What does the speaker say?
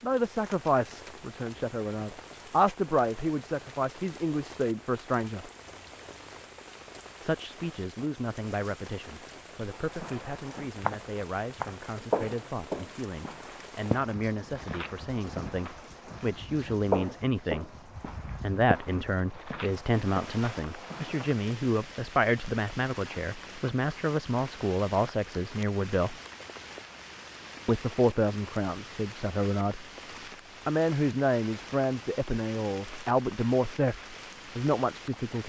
"No, the sacrifice," returned Chateau Renaud. "Ask Debray if he would sacrifice his English steed for a stranger." Such speeches lose nothing by repetition, for the perfectly patent reason that they arise from concentrated thought and feeling, and not a mere necessity for saying something, which usually means anything, and that, in turn, is tantamount to nothing. Mr. Jimmy, who aspired to the mathematical chair, was master of a small school of all sexes near Woodville. "With the 4,000 crowns," said Chateau Renaud. "A man whose name is Franz d'Epinay or Albert de Morcerf has not much difficulty